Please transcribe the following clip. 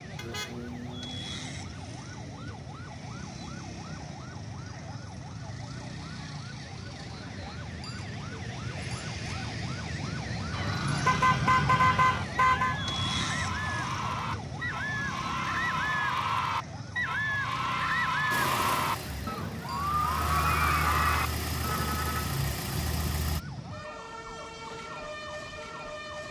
(no speech)